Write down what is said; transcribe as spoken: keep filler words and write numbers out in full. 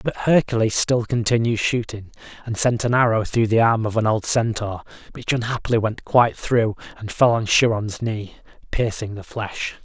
But Hercules still continued shooting, and sent an arrow through the arm of an old centaur, which unhappily went quite through and fell on Chiron's knee, piercing the flesh.